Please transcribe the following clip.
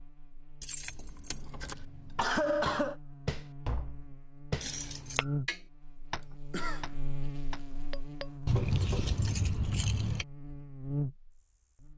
(no speech)